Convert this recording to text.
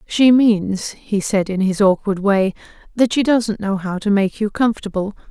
"She means," he said in his awkward way, "that she doesn't know how to make you comfortable.